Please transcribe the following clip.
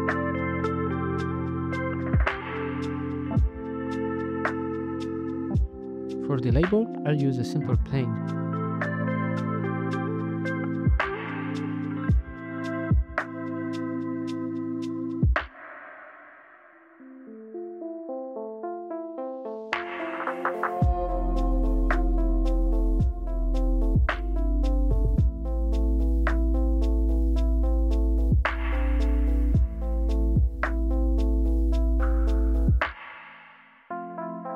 For the label, I'll use a simple plane.